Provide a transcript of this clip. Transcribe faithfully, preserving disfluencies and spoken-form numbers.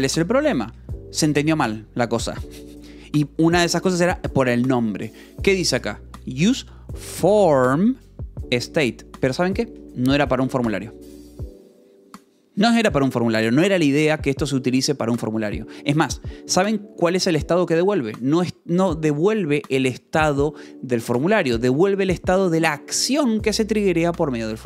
es el problema? Se entendió mal la cosa. Y una de esas cosas era por el nombre. ¿Qué dice acá? Use form state. Pero ¿saben qué? No era para un formulario. No era para un formulario. No era la idea que esto se utilice para un formulario. Es más, ¿saben cuál es el estado que devuelve? No, es, no devuelve el estado del formulario. Devuelve el estado de la acción que se triggerea por medio del formulario.